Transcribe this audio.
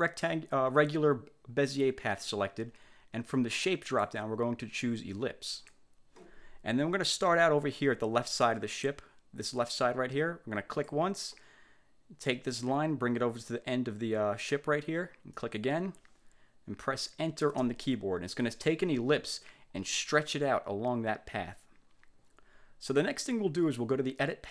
regular Bezier path selected, and from the shape drop-down, we're going to choose ellipse. And then we're going to start out over here at the left side of the ship, this left side right here. We're going to click once, take this line, bring it over to the end of the ship right here, and click again, and press Enter on the keyboard. And it's going to take an ellipse and stretch it out along that path. So the next thing we'll do is we'll go to the Edit